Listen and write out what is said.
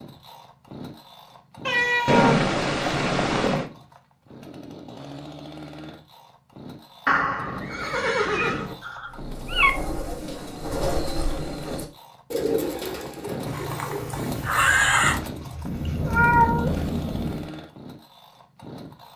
(no speech)